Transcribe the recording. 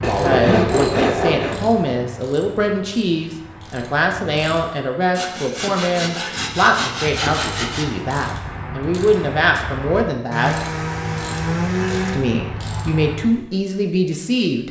What they say at home is a little bread and cheese and a glass of ale and a rest for a poor man. Lots of great houses would give you that, and we wouldn't have asked for more than that. Me, you may too easily be deceived.